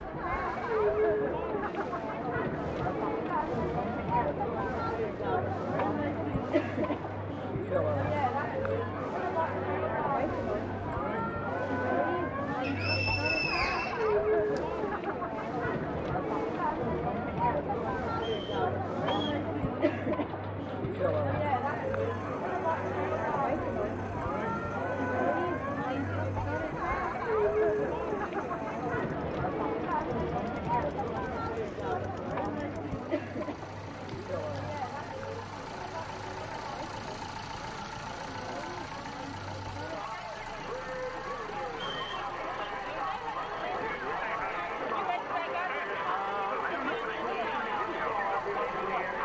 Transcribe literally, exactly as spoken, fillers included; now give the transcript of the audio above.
(no speech)